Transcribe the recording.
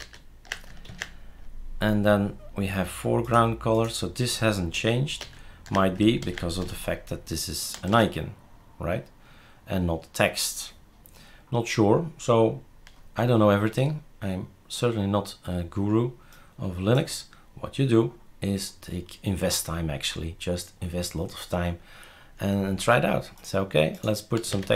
And then we have foreground color, so this hasn't changed. Might be because of the fact that this is an icon, right? And not text. Not sure, so I don't know everything. I'm certainly not a guru of Linux. What you do is invest time, actually, just invest a lot of time and try it out. So okay, let's put some text